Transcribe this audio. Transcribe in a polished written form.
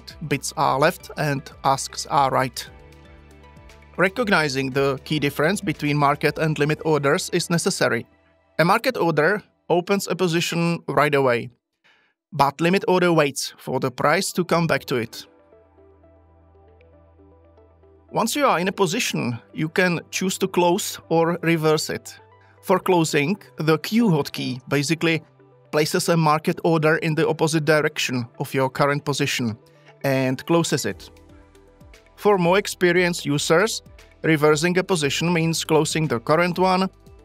bits are left and asks are right. Recognizing the key difference between market and limit orders is necessary. A market order opens a position right away, but limit order waits for the price to come back to it. Once you are in a position, you can choose to close or reverse it. For closing, the Q hotkey basically places a market order in the opposite direction of your current position and closes it. For more experienced users, reversing a position means closing the current one